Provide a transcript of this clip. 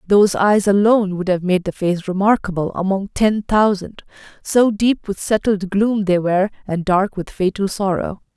Those eyes alone would have made the face remarkable among 10,000, so deep with settled gloom they were, and dark with fatal sorrow.